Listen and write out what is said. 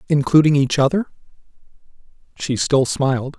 Including each other? She still smiled.